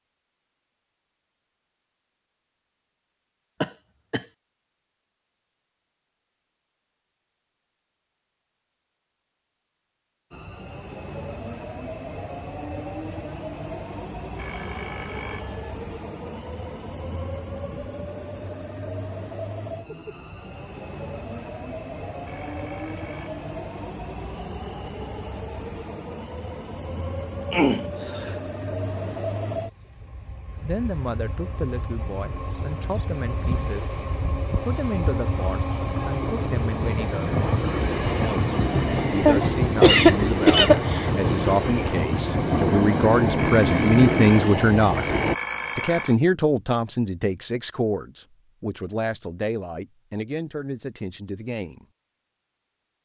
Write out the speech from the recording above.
Then the mother took the little boy and chopped him in pieces, put him into the pot, and cooked him in vinegar. He does seem how it comes about, as is often the case, that we regard as present many things which are not. The captain here told Thompson to take 6 cords, which would last till daylight, and again turned his attention to the game.